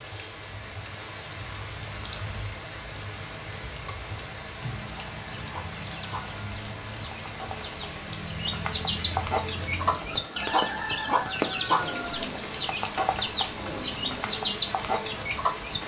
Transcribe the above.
(no speech)